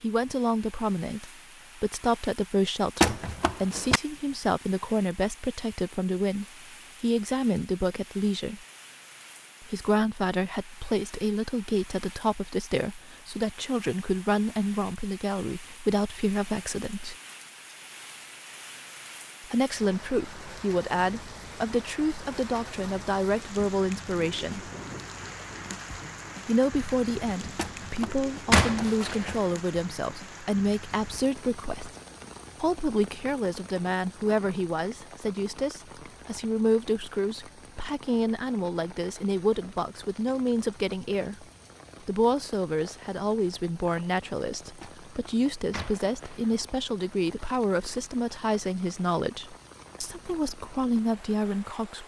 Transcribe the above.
He went along the promenade, but stopped at the first shelter, and seating himself in the corner best protected from the wind, he examined the book at leisure. His grandfather had placed a little gate at the top of the stair, so that children could run and romp in the gallery without fear of accident. An excellent proof, he would add, of the truth of the doctrine of direct verbal inspiration. You know, before the end, people often lose control over themselves and make absurd requests. Palpably careless of the man, whoever he was, said Eustace, as he removed the screws, packing an animal like this in a wooden box with no means of getting air. The Borlsovers had always been born naturalists, but Eustace possessed in a special degree the power of systematizing his knowledge. Something was crawling up the iron coxswain